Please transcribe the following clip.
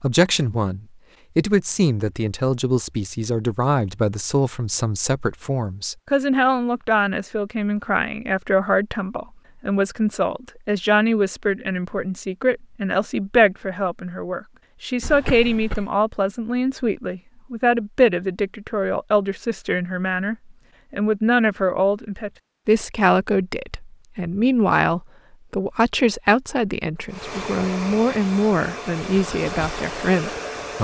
Objection 1. It would seem that the intelligible species are derived by the soul from some separate forms. Cousin Helen looked on as Phil came in crying after a hard tumble, and was consoled, as Johnny whispered an important secret, and Elsie begged for help in her work. She saw Katie meet them all pleasantly and sweetly, without a bit of the dictatorial elder sister in her manner, and with none of her old impetuous. This Calico did, and meanwhile, the watchers outside the entrance were growing more and more uneasy about their friend.